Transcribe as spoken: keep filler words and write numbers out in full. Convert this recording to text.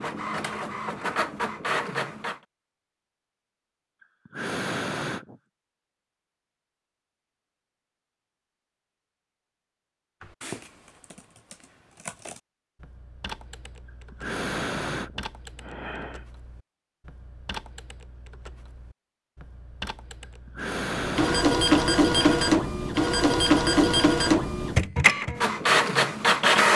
(no speech)